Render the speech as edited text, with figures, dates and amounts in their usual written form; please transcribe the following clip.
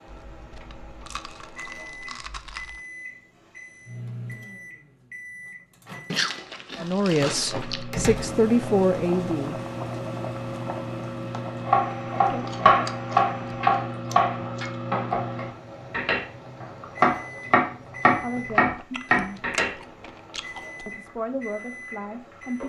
Honorius, 634 AD. Explore the world of life.